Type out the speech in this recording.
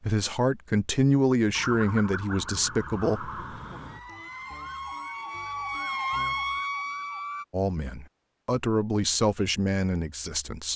and his heart continually assuring him that he was despicable. All men, utterly selfish men in existence,